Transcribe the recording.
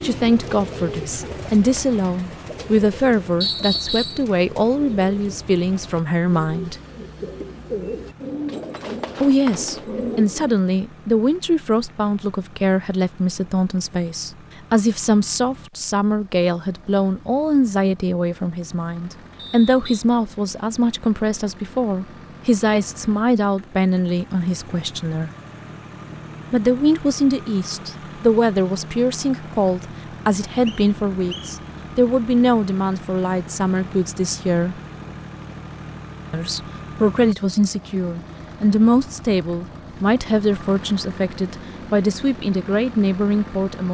She thanked God for this, and this alone, with a fervor that swept away all rebellious feelings from her mind. Oh yes, and suddenly the wintry frost-bound look of care had left Mr. Thornton's face, as if some soft summer gale had blown all anxiety away from his mind, and though his mouth was as much compressed as before, his eyes smiled out benignly on his questioner. But the wind was in the east, the weather was piercing cold as it had been for weeks. There would be no demand for light summer goods this year, for credit was insecure, and the most stable might have their fortunes affected by the sweep in the great neighboring port among